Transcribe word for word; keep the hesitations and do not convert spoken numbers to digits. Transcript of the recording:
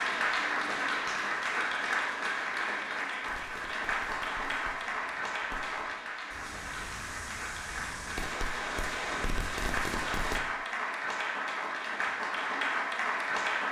(no speech)